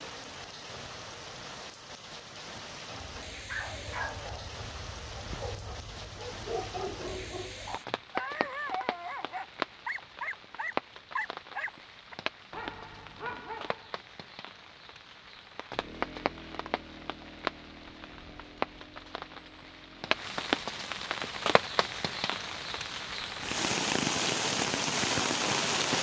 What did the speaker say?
(no speech)